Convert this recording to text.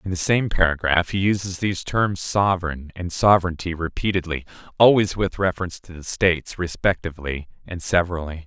In the same paragraph, he uses these terms sovereign and sovereignty repeatedly, always with reference to the states, respectively and severally.